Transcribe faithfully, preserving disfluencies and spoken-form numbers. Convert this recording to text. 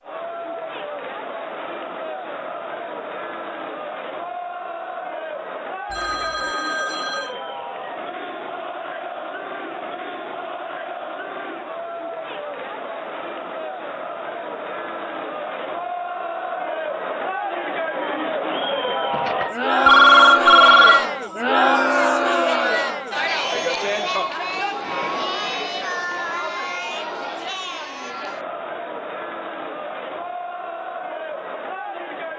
(no speech)